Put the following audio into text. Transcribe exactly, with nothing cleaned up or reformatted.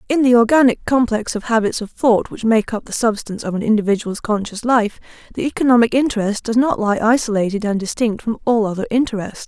In the organic complex of habits of thought which make up the substance of an individual's conscious life, the economic interest does not lie isolated and distinct from all other interests.